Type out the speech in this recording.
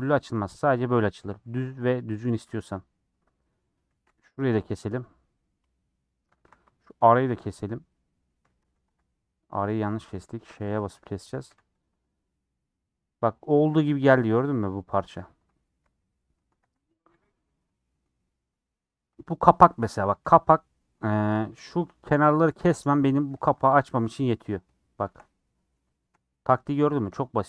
Full açılmaz. Sadece böyle açılır. Düz ve düzgün istiyorsan. Şurayı da keselim. Şu arayı da keselim. Arayı yanlış kestik. Şeye basıp keseceğiz. Bak olduğu gibi geldi, gördün mü bu parça? Bu kapak mesela, bak kapak şu kenarları kesmem benim bu kapağı açmam için yetiyor. Bak. Taktiği gördün mü? Çok basit.